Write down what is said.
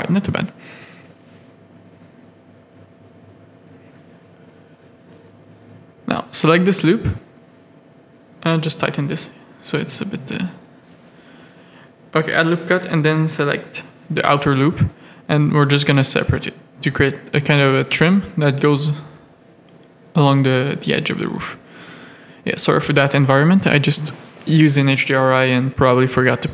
Not too bad. Now select this loop and just tighten this so it's a bit... Okay, add loop cut and then select the outer loop, and we're just gonna separate it to create a kind of a trim that goes along the edge of the roof. Yeah, sorry for that environment. I just used an HDRI and probably forgot to